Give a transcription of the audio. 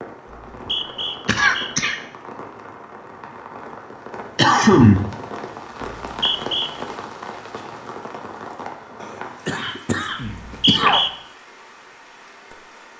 (no speech)